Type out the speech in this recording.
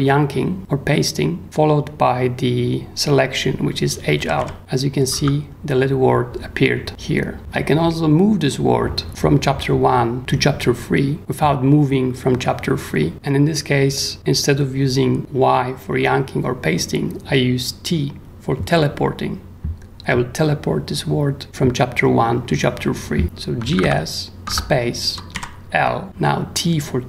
yanking or pasting, followed by the selection, which is H out. As you can see, the little word appeared here. I can also move this word from chapter 1 to chapter 3 without moving from chapter 3. And in this case, instead of using Y for yanking or pasting, I use T for teleporting. I will teleport this word from chapter 1 to chapter 3. So GS space L. Now T for